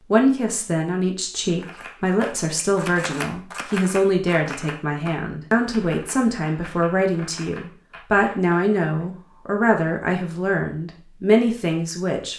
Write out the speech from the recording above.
One kiss then on each cheek, my lips are still virginal. He has only dared to take my hand. Bound to wait some time before writing to you. But now I know, or rather I have learned, many things which,